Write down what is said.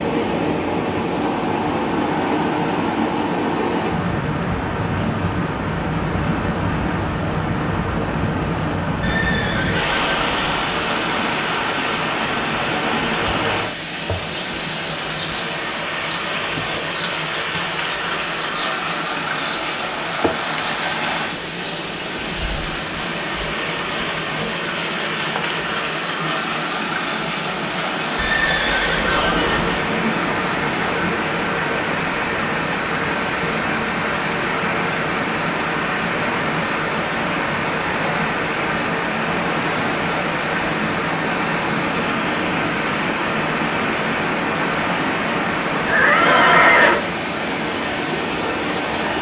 (no speech)